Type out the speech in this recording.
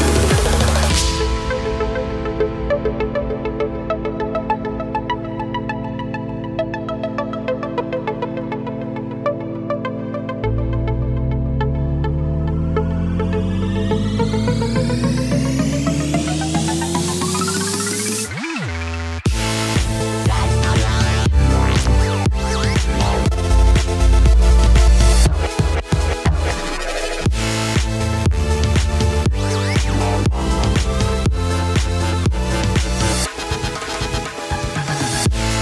(no speech)